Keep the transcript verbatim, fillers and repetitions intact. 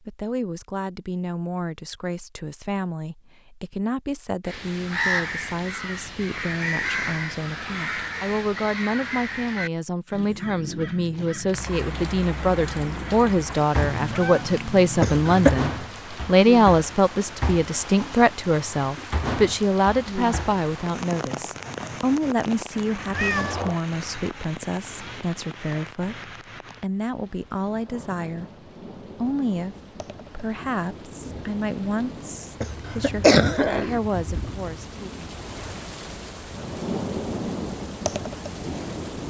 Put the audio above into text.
But though he was glad to be no more a disgrace to his family, it cannot be said that he enjoyed the size of his feet very much on his own account. I will regard none of my family as on friendly terms with me who associate with the Dean of Brotherton, or his daughter, after what took place up in London. Lady Alice felt this to be a distinct threat to herself, but she allowed it to pass by without notice. "Only let me see you happy once more, my sweet princess," answered Fairyfoot, "and that will be all I desire. Only if, perhaps, I might once kiss your hand." The hair was, of course, taken.